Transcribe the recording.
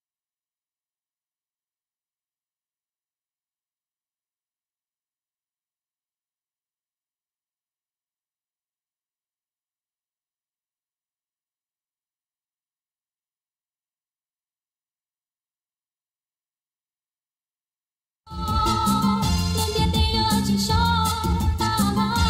(no speech)